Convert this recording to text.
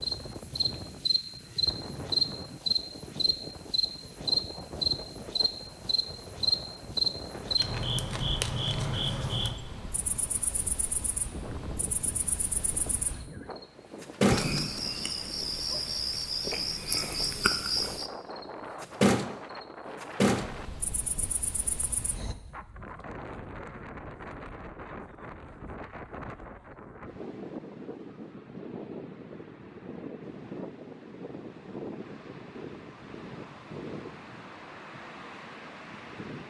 (no speech)